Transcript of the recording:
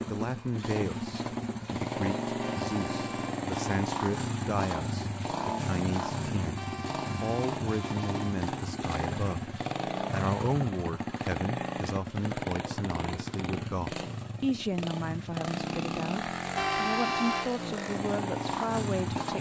The Latin Deus, the Greek Zeus, the Sanskrit Dayas, the Chinese King, all originally meant the sky above. And our own word, heaven, is often employed synonymously with God. Easier in our mind for heaven to put it out. I want some thoughts of the world that's far away to take